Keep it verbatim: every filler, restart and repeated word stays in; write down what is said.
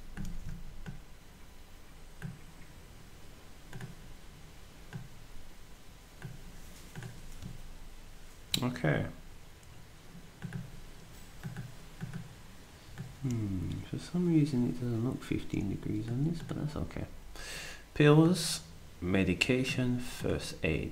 Okay. Hmm, for some reason it doesn't look fifteen degrees on this, but that's okay. Pills, medication, first aid.